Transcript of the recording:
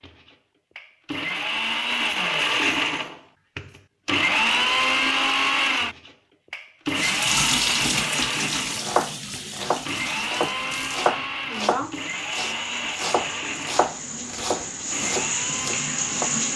(no speech)